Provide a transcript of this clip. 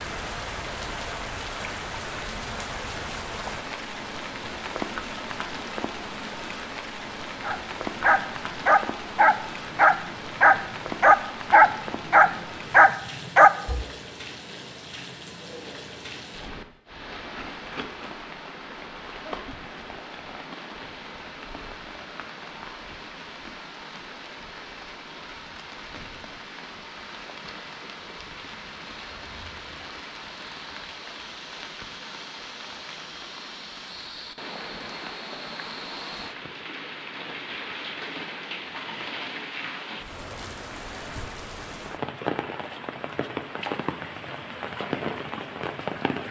(no speech)